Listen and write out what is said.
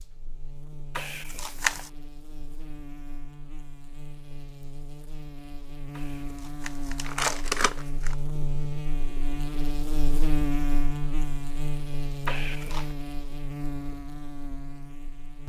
(no speech)